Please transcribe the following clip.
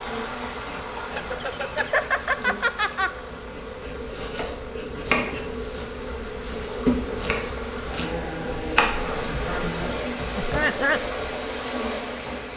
(no speech)